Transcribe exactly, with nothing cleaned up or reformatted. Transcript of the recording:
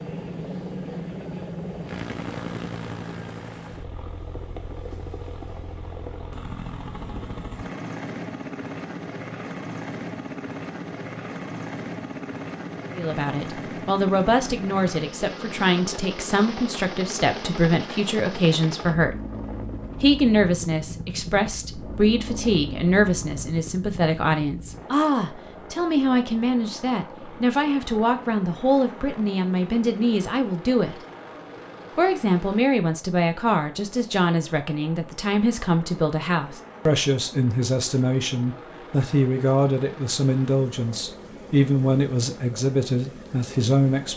About it, while the robust ignores it except for trying to take some constructive step to prevent future occasions for hurt. Fatigue and nervousness expressed breed fatigue and nervousness in his sympathetic audience. Ah, tell me how I can manage that. Now if I have to walk round the whole of Brittany on my bended knees, I will do it. For example, Mary wants to buy a car, just as John is reckoning that the time has come to build a house. Precious in his estimation that he regarded it with some indulgence, even when it was exhibited at his own expense.